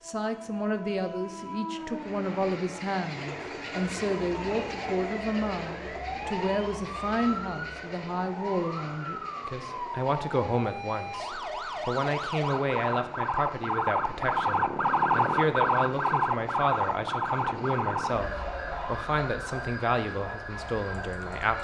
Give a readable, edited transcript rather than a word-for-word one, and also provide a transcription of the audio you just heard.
Sykes and one of the others each took one of Oliver's hands, and so they walked a quarter of a mile to where was a fine house with a high wall around it. Because I want to go home at once. For when I came away, I left my property without protection, and fear that while looking for my father, I shall come to ruin myself, or find that something valuable has been stolen during my absence.